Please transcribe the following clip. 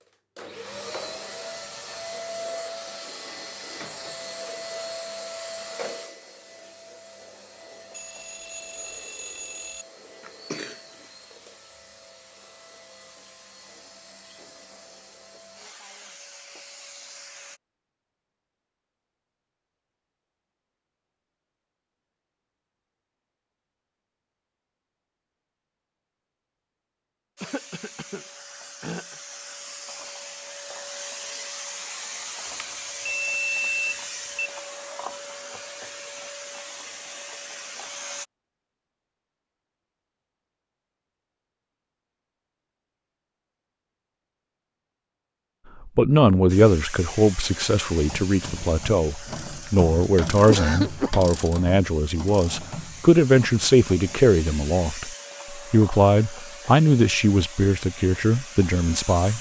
but none where the others could hope successfully to reach the plateau, nor where Tarzan, powerful and agile as he was, could have ventured safely to carry them aloft. He replied, "I knew that she was Bertha Kircher, the German spy,